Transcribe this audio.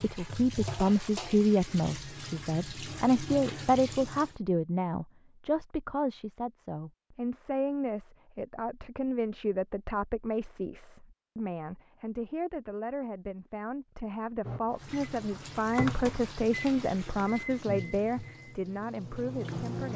"It will keep its promises to the utmost," she said, "and I feel that it will have to do it now, just because she said so." In saying this it ought to convince you that the topic may cease. Man, and to hear that the letter had been found to have the falseness of his fine protestations and promises laid bare, did not improve his temper.